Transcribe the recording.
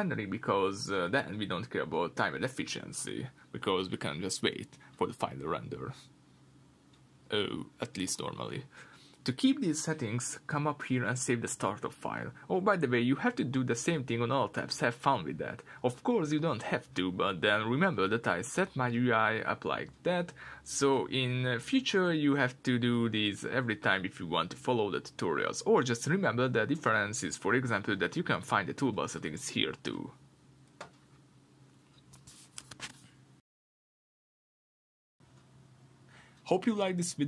rendering, because then we don't care about time and efficiency, because we can just wait for the final render. Oh, at least normally. To keep these settings, come up here and save the startup file. Oh, by the way, you have to do the same thing on all tabs, have fun with that. Of course you don't have to, but then remember that I set my UI up like that, so in future you have to do these every time if you want to follow the tutorials, or just remember the difference is, for example, that you can find the toolbar settings here too. Hope you like this video.